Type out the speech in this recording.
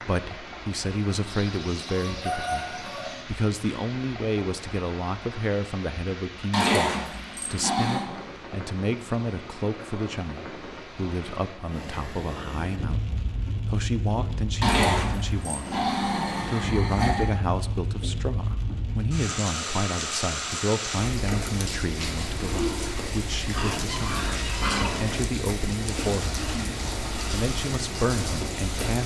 but he said he was afraid it was very difficult, because the only way was to get a lock of hair from the head of a king's daughter, to spin it, and to make from it a cloak for the giant, who lived up on the top of a high mountain. So she walked and she walked and she walked, till she arrived at a house built of straw. When he had gone quite out of sight, the girl climbed down from the tree and went to the rock, which she pushed aside, and entered the opening before her. And then she must burn him and cast